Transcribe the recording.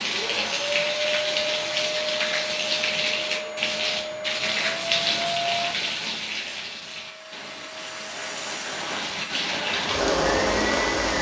(no speech)